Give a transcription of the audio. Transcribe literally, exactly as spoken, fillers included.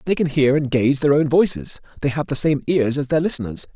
They can hear and gauge their own voices. They have the same ears as their listeners.